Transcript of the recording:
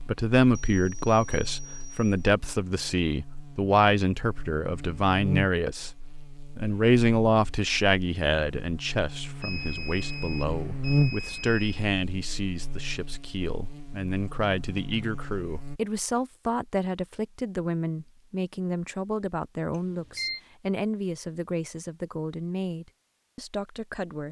But to them appeared Glaucus from the depths of the sea, the wise interpreter of divine Nereus, and raising aloft his shaggy head and chest from his waist below, with sturdy hand he seized the ship's keel, and then cried to the eager crew, "It was self-thought that had afflicted the women, making them troubled about their own looks, and envious of the graces of the Golden Maid. Dr. Cudworth,